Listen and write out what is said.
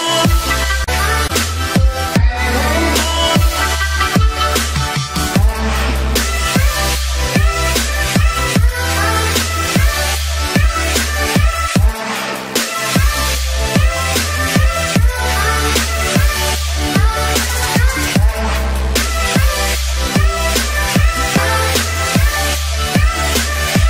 (no speech)